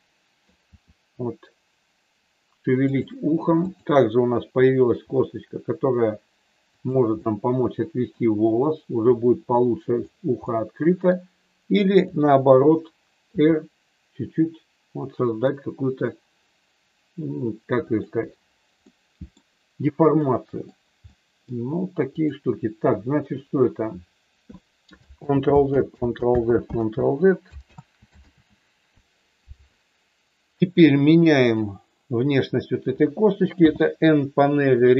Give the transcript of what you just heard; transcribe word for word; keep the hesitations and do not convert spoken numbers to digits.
Вот. Шевелить ухом. Также у нас появилась косточка, которая может нам помочь отвести волос. Уже будет получше ухо открыто. Или наоборот, R чуть-чуть вот создать какую-то, ну, как ее сказать, деформацию. Ну, такие штуки. Так, значит, что это? контрол-Z, контрол-Z, контрол-Z. Теперь меняем внешность вот этой косточки. Это N-панель